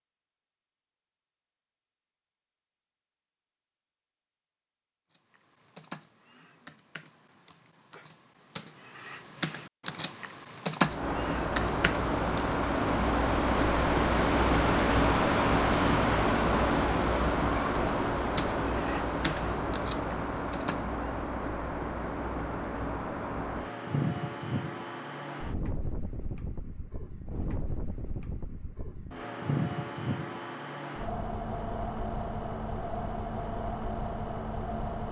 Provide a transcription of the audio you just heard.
(no speech)